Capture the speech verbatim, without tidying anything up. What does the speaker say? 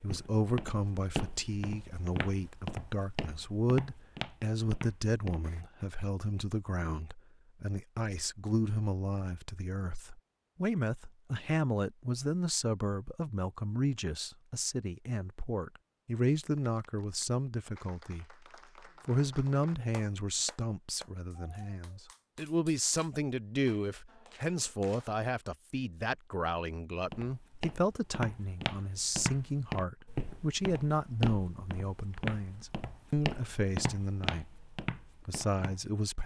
He was overcome by fatigue and the weight of the darkness would, as with the dead woman, have held him to the ground, and the ice glued him alive to the earth. Weymouth, a hamlet, was then the suburb of Melcombe Regis, a city and port. He raised the knocker with some difficulty, for his benumbed hands were stumps rather than hands. It will be something to do if henceforth I have to feed that growling glutton. He felt a tightening on his sinking heart, which he had not known on the open plains. Soon effaced in the night. Besides, it was